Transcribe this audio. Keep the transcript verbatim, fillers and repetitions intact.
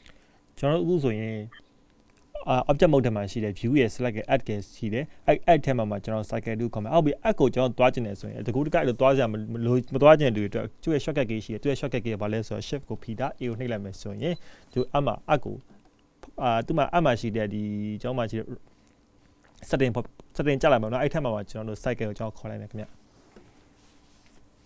ကျွန်တော်အခုဆိုရင် object mode ထဲမှာရှိတဲ့ view ရဲ့ select ရဲ့ add ရဲ့ရှိတယ်အဲ့ add ထဲမှာမှာကျွန်တော် cycle 2 comment ဟုတ်ပြီ add ကိုကျွန်တော်တွားချင်တယ်ဆိုရင်တကူတကအဲ့လိုတွားကြမလို့မတွားချင်တဲ့အတွက်သူ့ရဲ့ shortcut key ရှိတယ်သူ့ရဲ့ shortcut key ကဘာလဲဆိုတော့ shift ကိုဖိတာ A ကိုနှိပ်လိုက်မယ်ဆိုရင်သူအမှ add ကိုအာသူမှအမှရှိတဲ့ဒီကျွန်တော်မှရှိတဲ့ setting setting ကြလိုက်မှာเนาะအဲ့ထက်မှာကျွန်တော်တို့ cycle ကိုကျွန်တော်ခေါ်လိုက်မယ်ခင်ဗျ